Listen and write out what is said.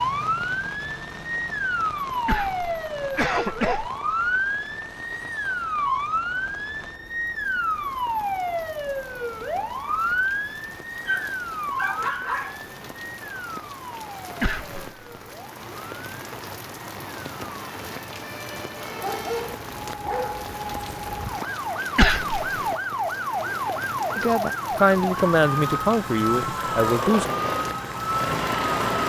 God kindly commands me to conquer you. I will do so.